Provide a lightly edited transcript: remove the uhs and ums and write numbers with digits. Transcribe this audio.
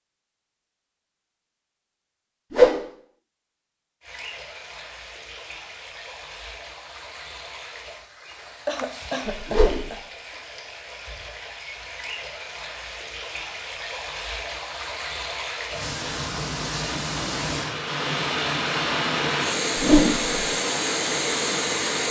(no speech)